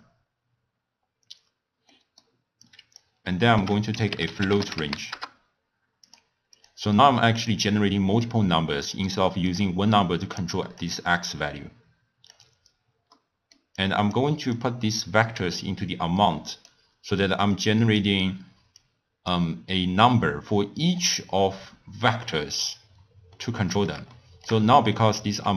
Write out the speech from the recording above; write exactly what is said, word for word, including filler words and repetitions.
And then I'm going to take a float range. So now I'm actually generating multiple numbers instead of using one number to control this x value. And I'm going to put these vectors into the amount so that I'm generating um, a number for each of vectors to control them. So now because this